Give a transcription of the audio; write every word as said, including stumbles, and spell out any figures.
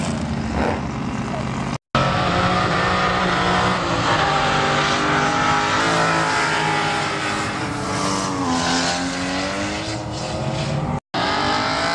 (no speech)